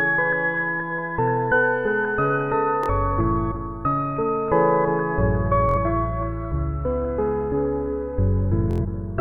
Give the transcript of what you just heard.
(no speech)